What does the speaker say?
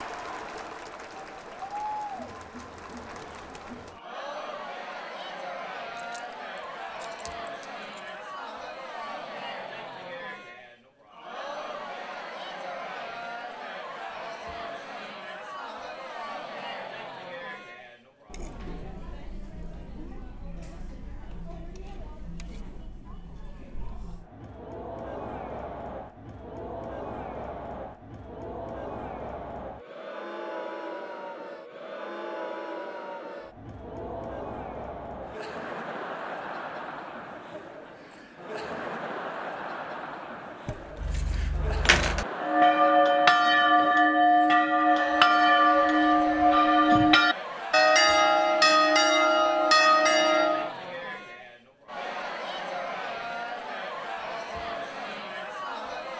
(no speech)